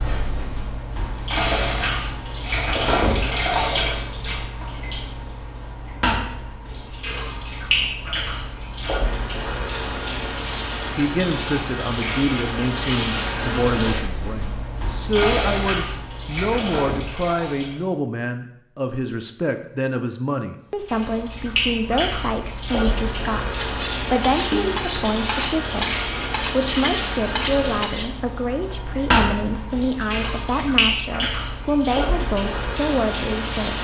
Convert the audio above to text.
He again insisted on the duty of maintaining subordination of rank. "Sir, I would no more deprive a nobleman of his respect than of his money." Resemblance between Bill Sikes and Mr. Scott, but then came the point of difference, which might give to the latter a great preeminence in the eyes of that master whom they had both so worthily served.